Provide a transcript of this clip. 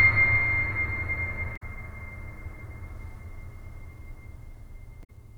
(no speech)